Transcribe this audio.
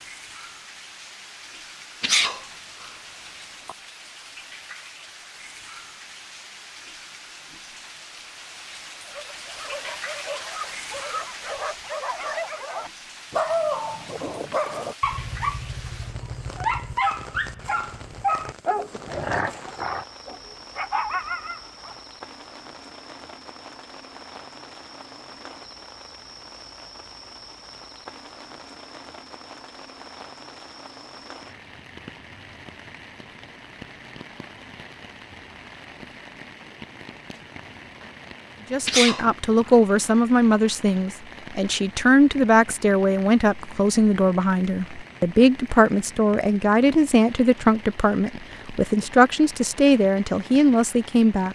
Just going up to look over some of my mother's things, and she turned to the back stairway and went up, closing the door behind her. A big department store, and guided his aunt to the trunk department, with instructions to stay there until he and Leslie came back.